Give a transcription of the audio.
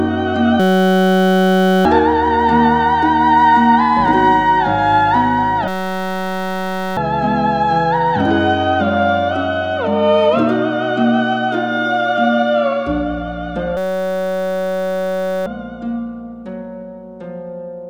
(no speech)